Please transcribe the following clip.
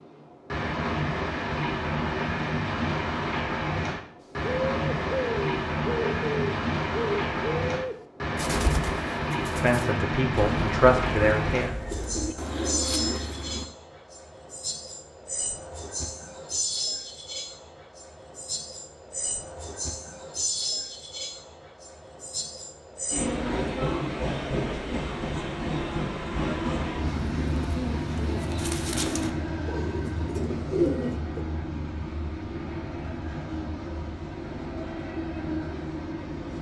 Expensive to people entrusted to their care.